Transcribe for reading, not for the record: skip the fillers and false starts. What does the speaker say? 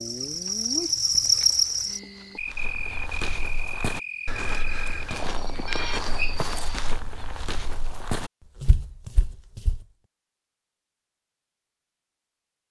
(no speech)